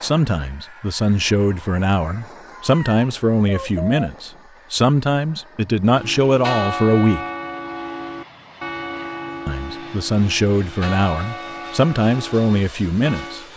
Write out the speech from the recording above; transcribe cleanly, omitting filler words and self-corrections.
Sometimes the sun showed for an hour, sometimes for only a few minutes. Sometimes it did not show at all for a week. Sometimes the sun showed for an hour, sometimes for only a few minutes.